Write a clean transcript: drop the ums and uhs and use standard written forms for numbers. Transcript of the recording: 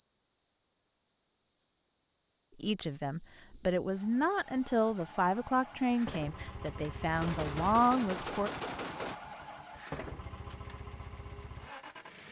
each of them, but it was not until the 5 o'clock train came that they found the long